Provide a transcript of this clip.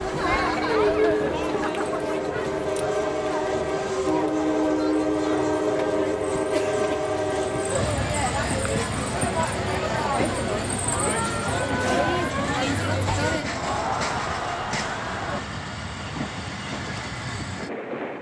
(no speech)